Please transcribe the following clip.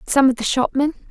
Some of the shopmen